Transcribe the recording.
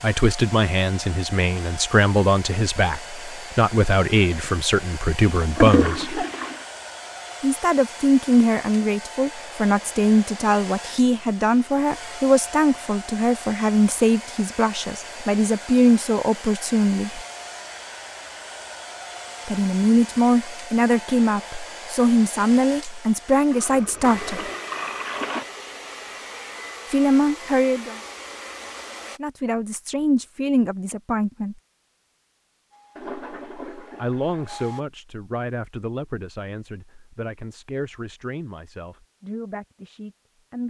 I twisted my hands in his mane and scrambled onto his back, not without aid from certain protuberant bones. Instead of thinking her ungrateful for not staying to tell what he had done for her, he was thankful to her for having saved his blushes by disappearing so opportunely. But in a minute more, another came up, saw him suddenly, and sprang aside startled. Philemon hurried on, not without a strange feeling of disappointment. "I long so much to ride after the leopardess," I answered, "that I can scarce restrain myself," drew back the sheet, and